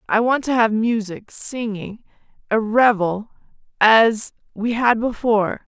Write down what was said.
I want to have music, singing, a revel, as we had before.